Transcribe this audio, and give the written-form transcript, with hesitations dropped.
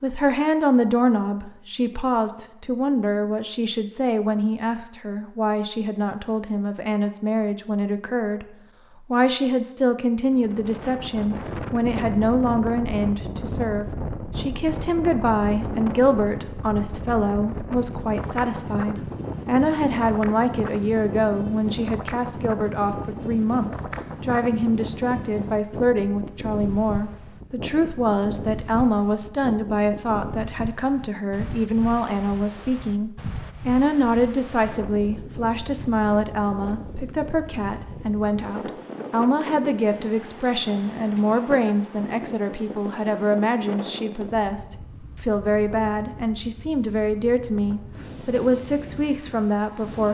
With her hand on the doorknob, she paused to wonder what she should say when he asked her why she had not told him of Anna's marriage when it occurred, why she had still continued the deception when it had no longer an end to serve. She kissed him good-bye, and Gilbert, honest fellow, was quite satisfied. Anna had had one like it a year ago, when she had cast Gilbert off for 3 months, driving him distracted by flirting with Charlie Moore. The truth was that Alma was stunned by a thought that had come to her even while Anna was speaking. Anna nodded decisively, flashed a smile at Alma, picked up her cat, and went out. Alma had the gift of expression and more brains than Exeter people had ever imagined she possessed. I feel very bad, and she seemed very dear to me, but it was 6 weeks from that before